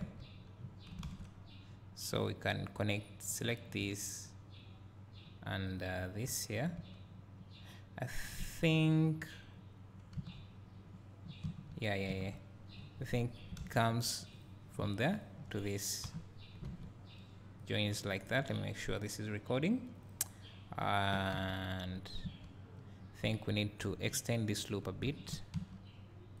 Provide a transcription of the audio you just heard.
So we can select this and this here. I think I think comes from there to this, joins like that. Let me make sure this is recording, and I think we need to extend this loop a bit.